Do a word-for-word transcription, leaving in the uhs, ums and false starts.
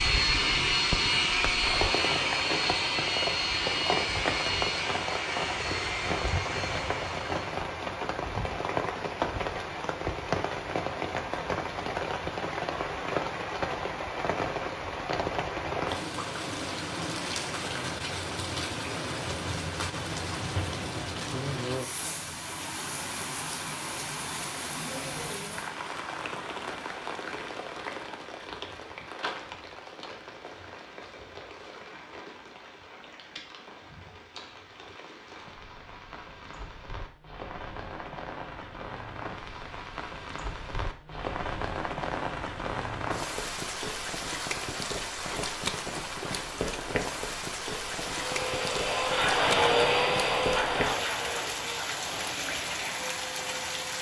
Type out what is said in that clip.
(no speech)